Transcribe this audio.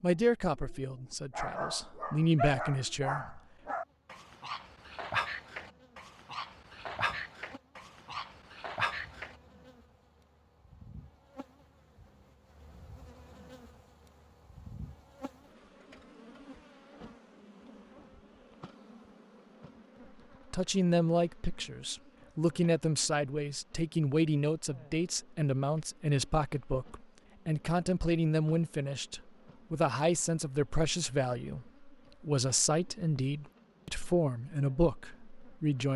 My dear Copperfield, said Traddles, leaning back in his chair. Touching them like pictures, looking at them sideways, taking weighty notes of dates and amounts in his pocketbook, and contemplating them when finished, with a high sense of their precious value, was a sight indeed. Form in a book, rejoined